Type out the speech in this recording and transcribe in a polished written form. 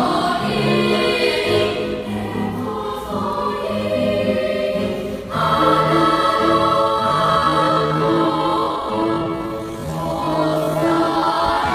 (no speech)